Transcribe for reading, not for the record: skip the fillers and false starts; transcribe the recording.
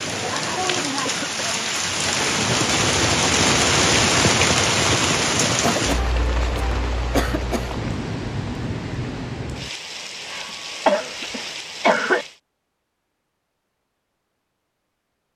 (no speech)